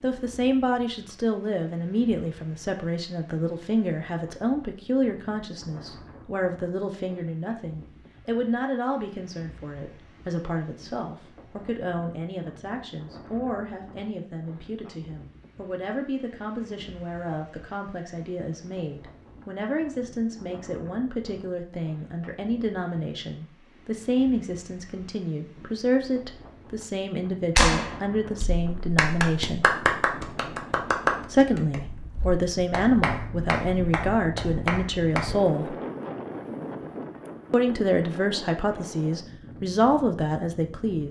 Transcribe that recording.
though if the same body should still live, and immediately from the separation of the little finger have its own peculiar consciousness, whereof the little finger knew nothing, it would not at all be concerned for it as a part of itself, or could own any of its actions, or have any of them imputed to him. For whatever be the composition whereof the complex idea is made, whenever existence makes it one particular thing under any denomination, the same existence continued preserves it the same individual under the same denomination. Secondly, or the same animal without any regard to an immaterial soul. According to their diverse hypotheses, resolve of that as they please.